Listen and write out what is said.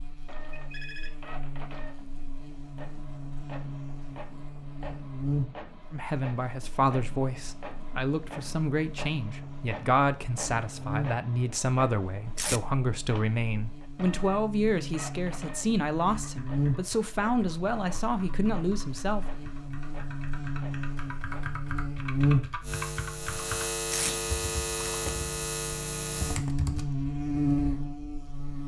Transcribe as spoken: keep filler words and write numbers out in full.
From heaven by his Father's voice, I looked for some great change, yet God can satisfy that need some other way, though hunger still remain. When twelve years he scarce had seen, I lost him, but so found as well I saw he could not lose himself.